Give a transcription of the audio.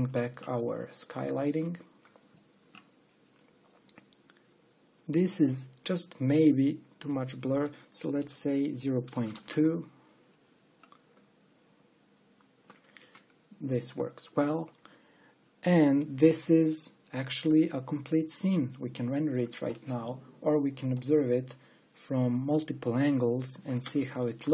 back our skylighting. This is just maybe too much blur, so let's say 0.2. This works well, and this is actually a complete scene. We can render it right now, or we can observe it from multiple angles and see how it looks.